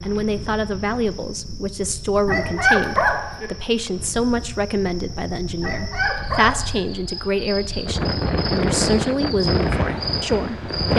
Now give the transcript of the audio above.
And when they thought of the valuables which this storeroom contained, the patience so much recommended by the engineer fast changed into great irritation, and there certainly was room for it. Sure,